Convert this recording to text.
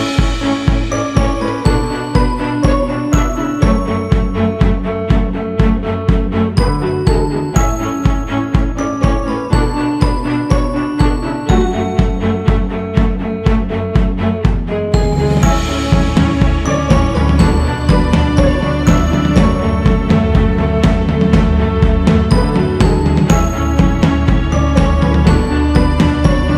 (no speech)